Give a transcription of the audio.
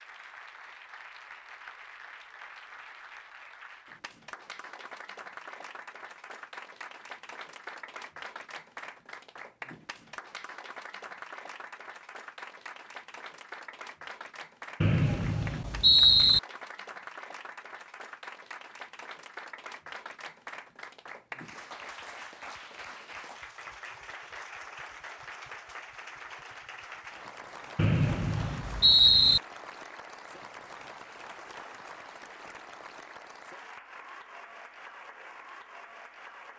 (no speech)